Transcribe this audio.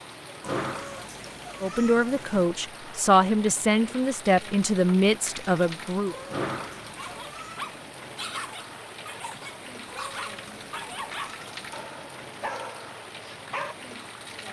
Open door of the coach saw him descend from the step into the midst of a group.